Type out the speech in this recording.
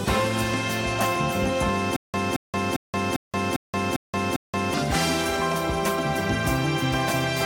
(no speech)